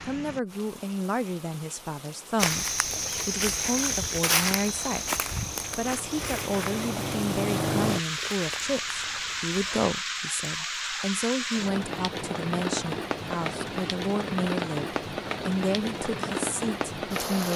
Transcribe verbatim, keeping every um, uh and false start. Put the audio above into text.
Tom never grew any larger than his father's thumb, which was only of ordinary size. But as he got older, he became very cunning and full of tricks. He would go, he said. And so he went up to the mansion house where the Lord Mayor lived, and there he took his seat between the